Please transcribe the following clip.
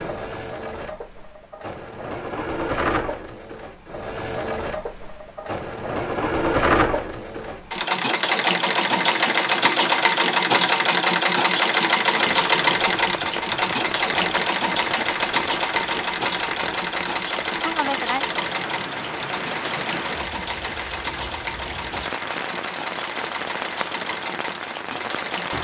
(no speech)